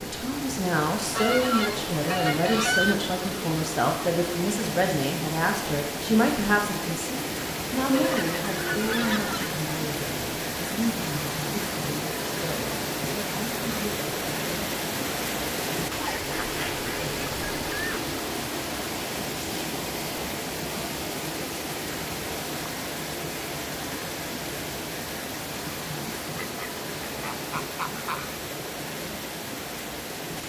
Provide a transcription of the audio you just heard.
Tom is now so much better and Letty so much like her former self that if Mrs. Redney had asked her, she might perhaps have consented. Now Mary had very much